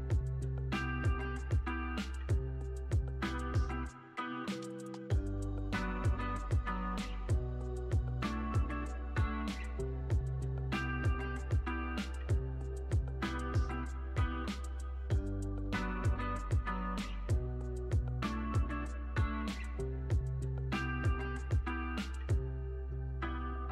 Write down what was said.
(no speech)